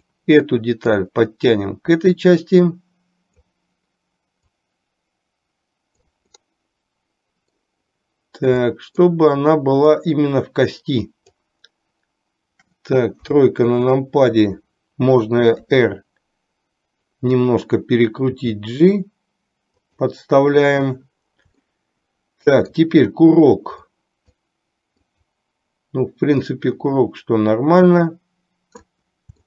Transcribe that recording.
Эту деталь подтянем к этой части. Так, чтобы она была именно в кости. Так, тройка на нампаде. Можно R немножко перекрутить G. Подставляем. Так, теперь курок. Ну, в принципе, курок, что нормально.